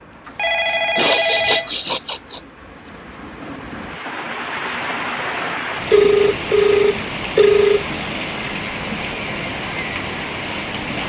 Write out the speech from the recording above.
(no speech)